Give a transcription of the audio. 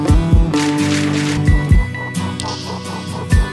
(no speech)